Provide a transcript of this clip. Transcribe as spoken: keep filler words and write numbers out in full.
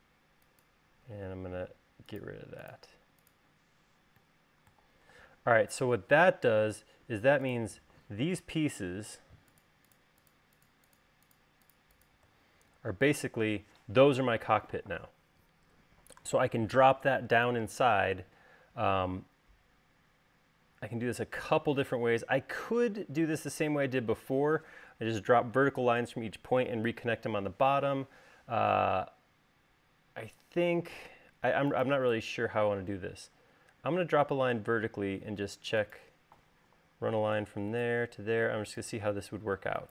And I'm gonna get rid of that. All right, so what that does is that means these pieces are basically, those are my cockpit now. So I can drop that down inside. Um, I can do this a couple different ways. I could do this the same way I did before. I just drop vertical lines from each point and reconnect them on the bottom. Uh, I think, I, I'm, I'm not really sure how I want to do this. I'm going to drop a line vertically and just check, run a line from there to there. I'm just going to see how this would work out.